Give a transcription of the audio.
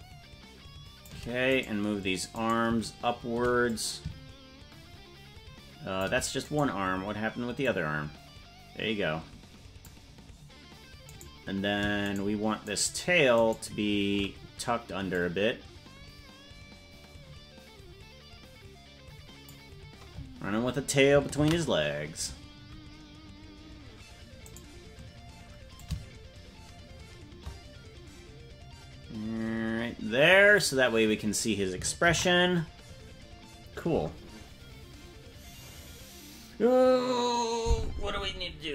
Okay, and move these arms upwards. That's just one arm. What happened with the other arm? There you go. And then we want this tail to be tucked under a bit. Running with a tail between his legs. Right there, so that way we can see his expression. Cool. Oh, what do we need to do?